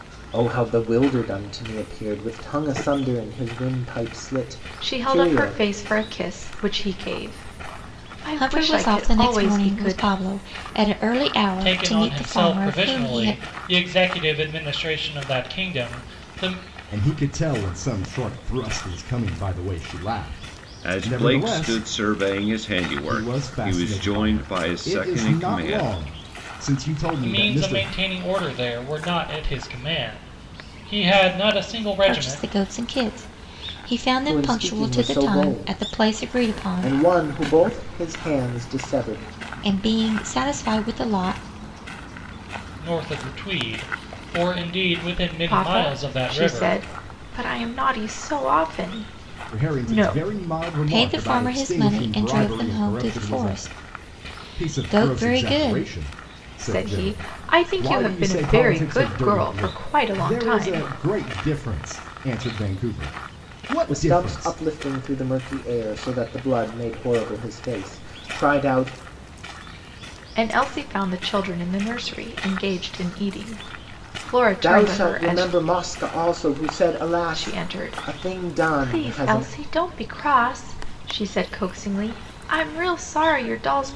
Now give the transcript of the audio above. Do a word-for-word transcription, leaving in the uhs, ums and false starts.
Oh, how bewildered Antony appeared, with tongue asunder and his windpipe slit. She held Cheerio. up her face for a kiss, which he gave. I Humphrey wish was I off the next morning with Pablo at an early hour Taken to meet the farmer whom he had... the executive administration of that kingdom. The... And he could tell when some short thrust was coming by the way she laughed. As Blake stood surveying his handiwork, he was, he was joined by his second-in-command. Since you told me the means that of maintaining order there were not at his command. He had not a single regiment. Purchased the goats and kids. He found them punctual to the so time bold, at the place agreed upon, and one who both his hands dissevered. And being satisfied with the lot north of the Tweed, or indeed within many Papa, miles of that she river, said, "But I am naughty so often." No. Paid the farmer his money and drove them home through the forest. Goat very good, said he. I think you have been a very good girl for quite a long time. There is a great difference, answered Vancouver. What the stumps uplifting through the murky air so that the blood made horrible his face, cried out. And Elsie found the children in the nursery, engaged in eating. Flora turned to her and remember Mosca also, who said, alas, she entered. A thing done. Please, Elsie, don't be cross, she said coaxingly. I'm real sorry your doll's